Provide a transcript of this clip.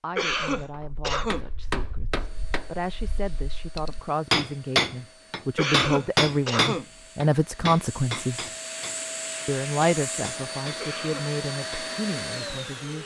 I don't know that I embalmed such secrets. But as she said this, she thought of Crosby's engagement, which had been told to everyone, and of its consequences. In light of sacrifice which she had made in a pecuniary point of view,